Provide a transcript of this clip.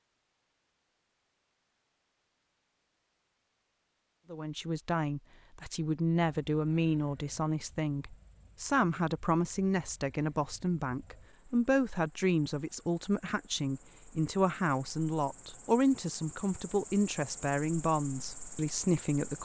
When she was dying, that he would never do a mean or dishonest thing. Sam had a promising nest egg in a Boston bank, and both had dreams of its ultimate hatching into a house and lot, or into some comfortable interest-bearing bonds, sniffing at the